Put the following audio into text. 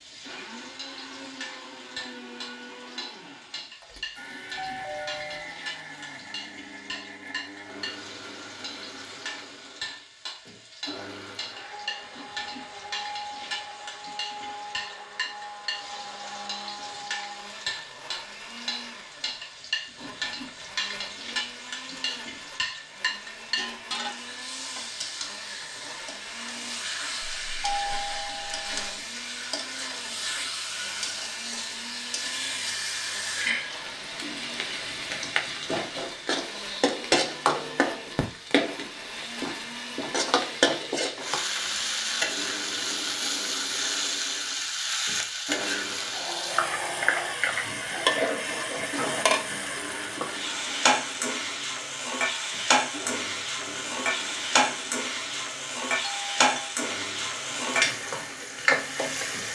(no speech)